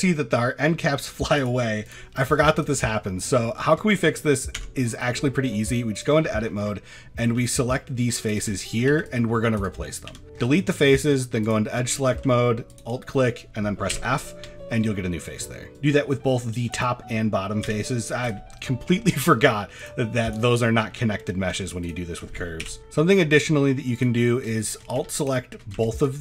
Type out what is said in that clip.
see that our end caps fly away. I forgot that this happens. So how can we fix this is actually pretty easy. We just go into edit mode and we select these faces here and we're going to replace them. Delete the faces, then go into edge select mode, alt click, and then press F. And you'll get a new face there. Do that with both the top and bottom faces. I completely forgot that those are not connected meshes when you do this with curves. Something additionally that you can do is alt select both of